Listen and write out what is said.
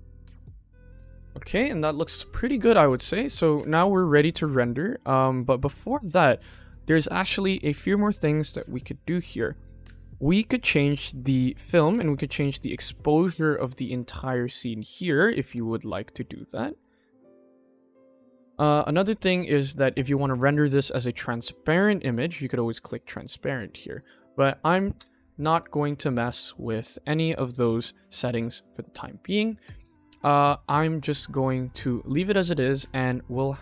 Okay, and that looks pretty good, I would say. So now we're ready to render. But before that, there's actually a few more things that we could do here. We could change the film and we could change the exposure of the entire scene here if you would like to do that. Another thing is that if you want to render this as a transparent image, you could always click transparent here. But I'm not going to mess with any of those settings for the time being. I'm just going to leave it as it is, and we'll